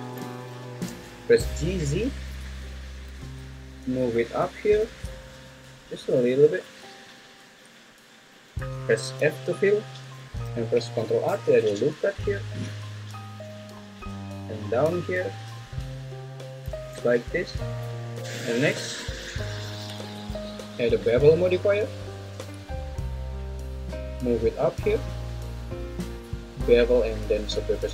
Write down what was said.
Press GZ, move it up here just a little bit, press F to fill, and press Ctrl R to add a loop cut here, and down here, like this. And next, add a bevel modifier, move it up here, bevel, and then subtract